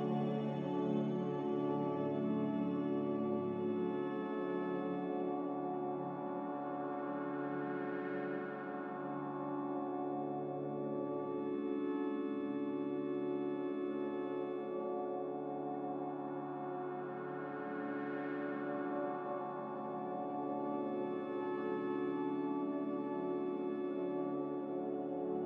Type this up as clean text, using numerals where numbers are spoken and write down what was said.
(no speech)